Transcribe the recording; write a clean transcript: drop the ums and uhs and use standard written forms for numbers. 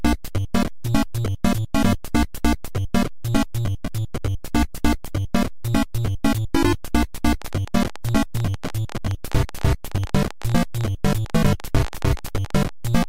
(no speech)